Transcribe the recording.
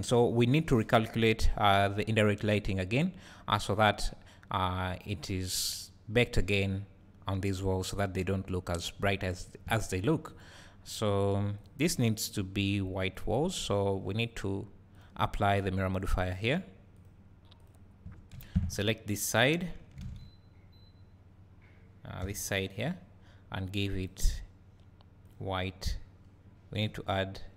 So we need to recalculate the indirect lighting again, so that it is baked again on these walls so that they don't look as bright as they look. So this needs to be white walls, so we need to apply the mirror modifier here. Select this side here, and give it white. We need to add